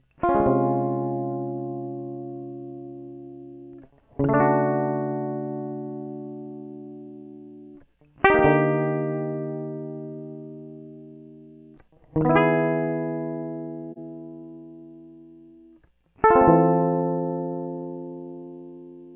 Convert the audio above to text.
(no speech)